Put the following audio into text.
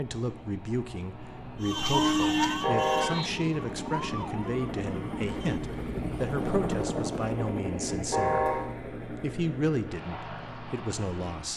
to look rebuking, reproachful, yet some shade of expression conveyed to him a hint that her protest was by no means sincere. If he really didn't, it was no loss.